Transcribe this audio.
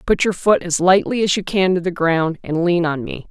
Put your foot as lightly as you can to the ground and lean on me.